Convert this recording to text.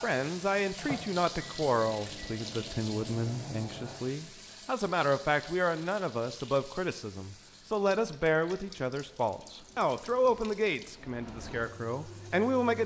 Friends, I entreat you not to quarrel, pleaded the Tin Woodman anxiously. As a matter of fact, we are none of us above criticism, so let us bear with each other's faults. Now, throw open the gates, commanded the Scarecrow, and we will make a